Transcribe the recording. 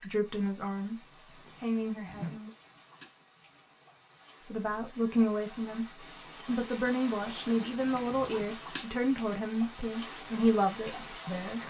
drooped in his arms, hanging her head and stood about, looking away from him. But the burning blush made even the little ear she turned toward him pink, and he loved it there.